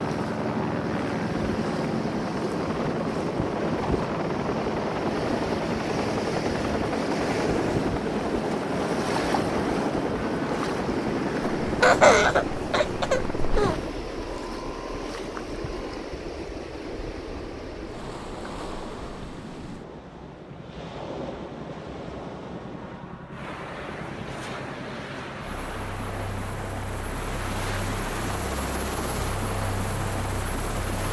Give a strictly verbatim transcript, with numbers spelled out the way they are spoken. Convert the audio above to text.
(no speech)